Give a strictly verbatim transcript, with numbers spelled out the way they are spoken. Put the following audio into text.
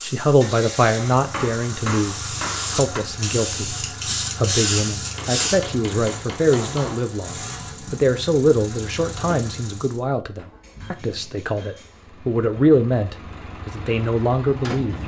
She huddled by the fire, not daring to move, helpless and guilty. A big woman. I expect she was right, for fairies don't live long. But they are so little that a short time seems a good while to them. Practice, they called it. But what it really meant was that they no longer believed.